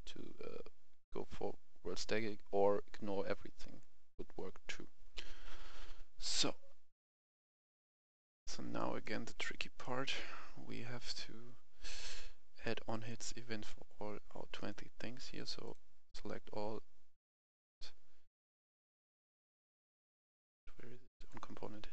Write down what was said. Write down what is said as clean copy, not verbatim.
to go for world static, or ignore everything would work too. So now again the tricky part. We have to add on hits event for all our 20 things here. So select all. Where is it? On component